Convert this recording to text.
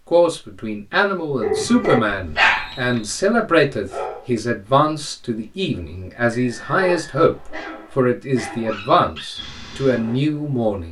course between Animal and Superman, and celebrateth his advance to the evening as his highest hope, for it is the advance to a new morning.